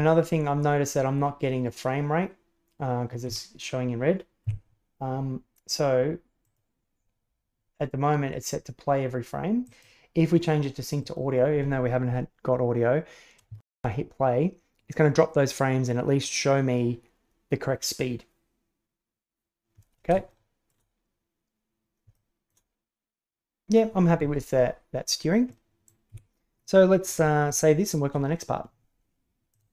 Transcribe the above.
Another thing I've noticed that I'm not getting a frame rate because it's showing in red. So at the moment it's set to play every frame. If we change it to sync to audio, even though we haven't got audio, I hit play, it's going to drop those frames and at least show me the correct speed. Okay. Yeah, I'm happy with that steering. So let's save this and work on the next part.